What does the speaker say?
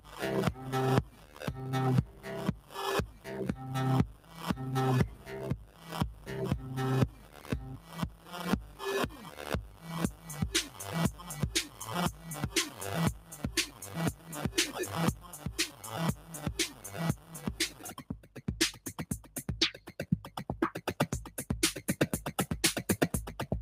(no speech)